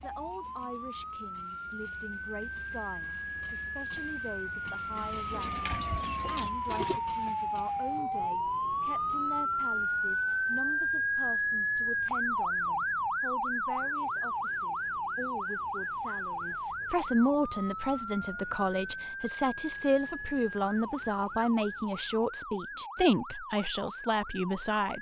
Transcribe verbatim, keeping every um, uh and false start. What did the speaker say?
The old Irish kings lived in great style, especially those of the higher ranks, and, like the kings of our own day, kept in their palaces numbers of persons to attend on them, holding various offices, all with good salaries. Professor Morton, the president of the college, had set his seal of approval on the bazaar by making a short speech. "Think I shall slap you besides,"